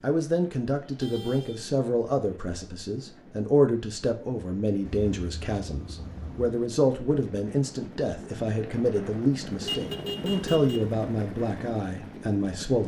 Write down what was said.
I was then conducted to the brink of several other precipices and ordered to step over many dangerous chasms, where the result would have been instant death if I had committed the least mistake. I will tell you about my black eye and my swollen